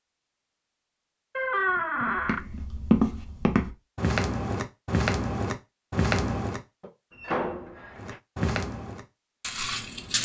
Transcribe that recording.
(no speech)